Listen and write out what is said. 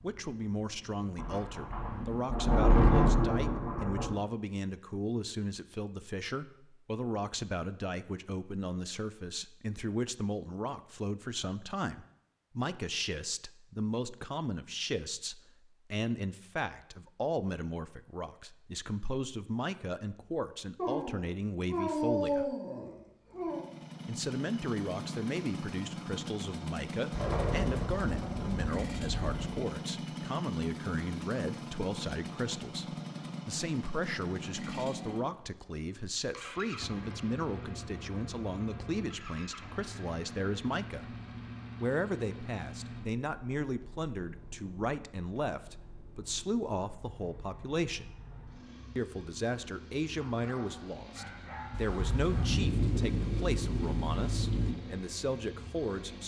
Which will be more strongly altered? The rocks about a closed dike, in which lava began to cool as soon as it filled the fissure, or the rocks about a dike which opened on the surface and through which the molten rock flowed for some time? Mica schist, the most common of schists, and in fact of all metamorphic rocks, is composed of mica and quartz in alternating wavy folia. In sedimentary rocks, there may be produced crystals of mica and of garnet, a mineral as hard as quartz, commonly occurring in red, 12-sided crystals. The same pressure which has caused the rock to cleave has set free some of its mineral constituents along the cleavage planes to crystallize there as mica. Wherever they passed, they not merely plundered to right and left, but slew off the whole population. Fearful disaster, Asia Minor was lost. There was no chief to take the place of Romanus, and the Seljuk hordes